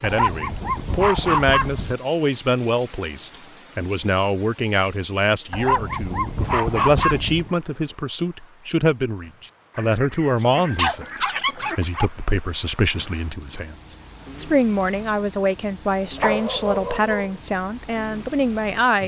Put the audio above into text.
At any rate, poor Sir Magnus had always been well placed, and was now working out his last year or two before the blessed achievement of his pursuit should have been reached. "A letter to Armand," he said, as he took the paper suspiciously into his hands. Spring morning, I was awakened by a strange little pattering sound, and opening my eyes,